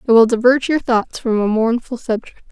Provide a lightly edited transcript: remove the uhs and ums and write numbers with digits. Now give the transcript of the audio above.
It will divert your thoughts from a mournful subject.